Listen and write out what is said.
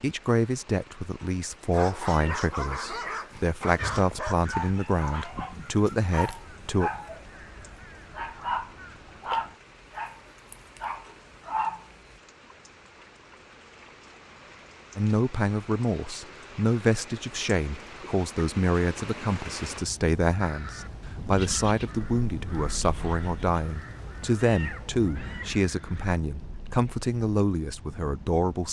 Each grave is decked with at least 4 fine tricolors. There are flagstaffs planted in the ground, 2 at the head, 2 at... And no pang of remorse, no vestige of shame caused those myriads of accomplices to stay their hands by the side of the wounded who are suffering or dying. To them, too, she is a companion, comforting the lowliest with her adorable